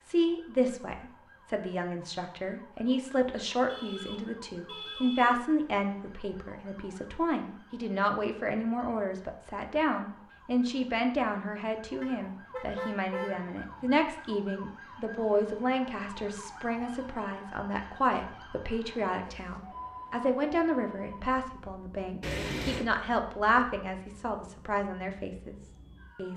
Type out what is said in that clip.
"See, this way," said the young instructor, and he slipped a short fuse into the tube and fastened the end with paper and a piece of twine. He did not wait for any more orders, but sat down, and she bent down her head to him that he might examine it. The next evening the boys of Lancaster sprang a surprise on that quiet but patriotic town. As they went down the river and passed people on the bank, he could not help laughing as he saw the surprise on their faces.